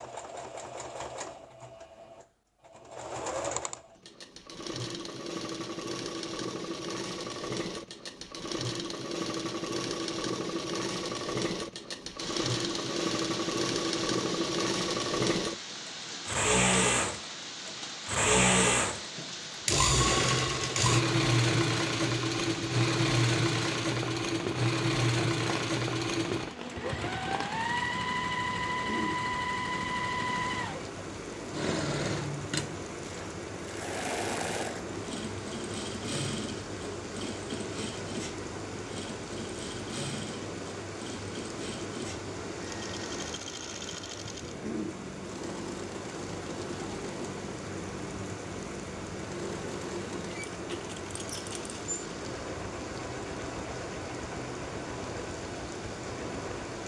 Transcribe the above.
(no speech)